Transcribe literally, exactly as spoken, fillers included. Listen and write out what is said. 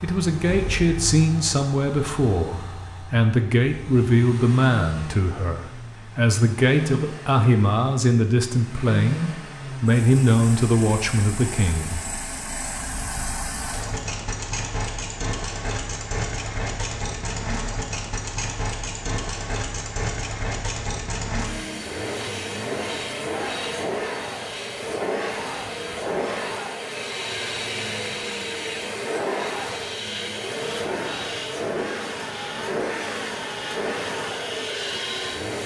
It was a gate she had seen somewhere before, and the gate revealed the man to her, as the gate of Ahimaaz in the distant plain made him known to the watchmen of the king.